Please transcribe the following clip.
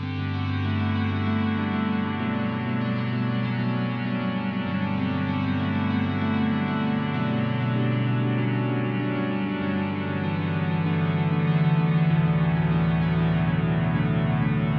(no speech)